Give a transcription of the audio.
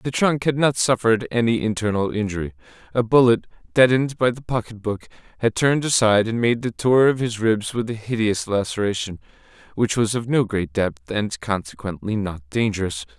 The trunk had not suffered any internal injury. A bullet, deadened by the pocketbook, had turned aside and made the tour of his ribs with a hideous laceration, which was of no great depth and consequently not dangerous.